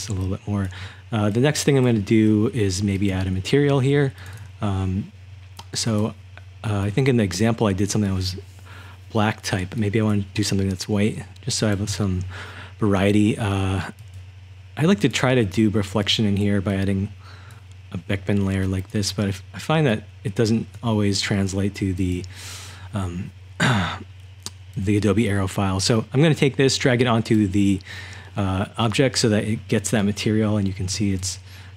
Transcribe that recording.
a little bit more. The next thing I'm going to do is maybe add a material here. I think in the example I did something that was black type. Maybe I want to do something that's white, just so I have some variety. I like to try to do reflection in here by adding a Beckman layer like this, but I find that it doesn't always translate to the Adobe Aero file. So I'm going to take this, drag it onto the object so that it gets that material, and you can see it's